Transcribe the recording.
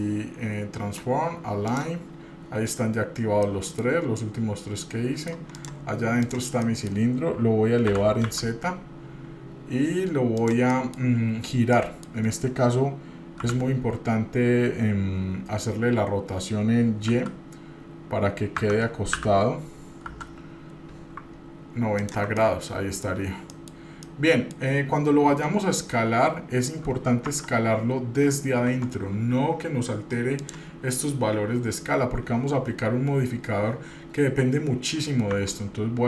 y transform, align. Ahí están ya activados los últimos tres que hice. Allá adentro está mi cilindro, lo voy a elevar en Z y lo voy a girar. En este caso es muy importante hacerle la rotación en Y para que quede acostado 90 grados, ahí estaría. Bien, cuando lo vayamos a escalar es importante escalarlo desde adentro, no que nos altere estos valores de escala, porque vamos a aplicar un modificador que depende muchísimo de esto. Entonces voy